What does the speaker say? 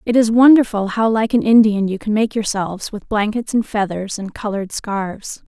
It is wonderful how like an Indian you can make yourselves with blankets and feathers and colored scarves.